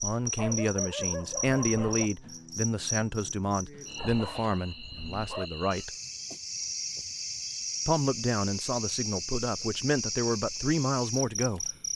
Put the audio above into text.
On came the other machines, Andy in the lead, then the Santos Dumont, then the Farman, and lastly the Wright. Tom looked down and saw the signal put up, which meant that there were but 3 miles more to go.